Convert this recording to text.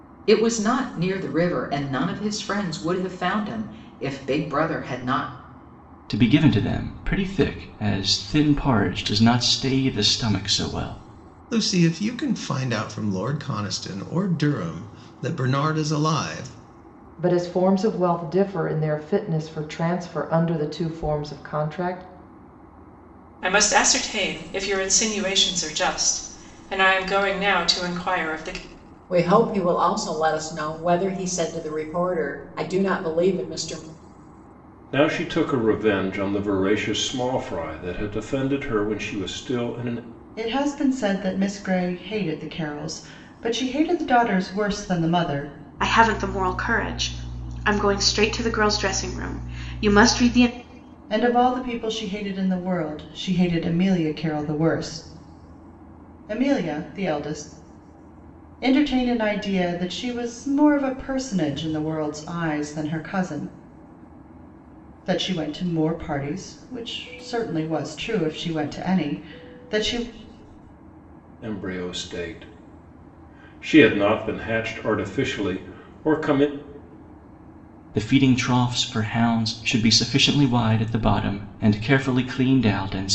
It was not near the river, and none of his friends would have found him if Big Brother had not to be given to them pretty thick, as thin porridge does not stay the stomach so well. Lucy, if you can find out from Lord Coniston or Durham that Bernard is alive. But as forms of wealth differ in their fitness for transfer under the two forms of contract, I must ascertain if your insinuations are just, and I am going now to inquire of the... We hope you will also let us know whether he said to the reporter, "I do not believe in Mr. Now she took her revenge on the voracious small fry that had defended her when she was still in an... It has been said that Miss Grey hated the Carrolls, but she hated the daughters worse than the mother. I haven't the moral courage. I'm going straight to the girls' dressing room. You must read the... And of all the people she hated in the world, she hated Amelia Carroll the worst. Amelia, the eldest, entertained an idea that she was more of a personage in the world's eyes than her cousin. That she went to more parties, which certainly was true if she went to any, that she... Embryo state. She had not been hatched artificially or come in... The feeding troughs for hounds should be sufficiently wide at the bottom and carefully cleaned out and